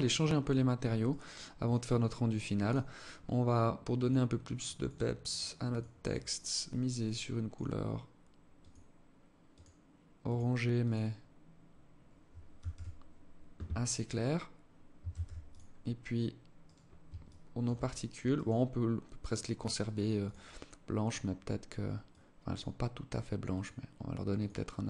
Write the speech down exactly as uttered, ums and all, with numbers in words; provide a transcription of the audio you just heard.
changer un peu les matériaux avant de faire notre rendu final. On va, pour donner un peu plus de peps à notre texte, miser sur une couleur orangée mais assez claire. Et puis pour nos particules, bon, on peut, on peut presque les conserver euh, blanches, mais peut-être que enfin, elles sont pas tout à fait blanches, mais on va leur donner peut-être un